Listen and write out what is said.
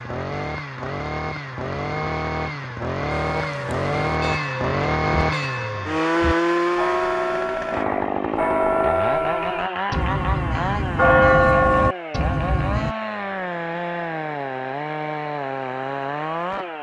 (no speech)